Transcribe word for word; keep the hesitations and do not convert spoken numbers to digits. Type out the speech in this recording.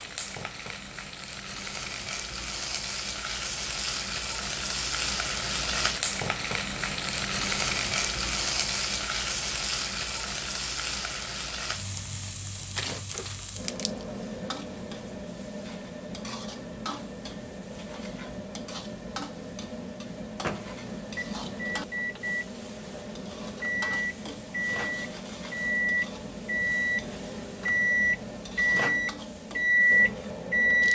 (no speech)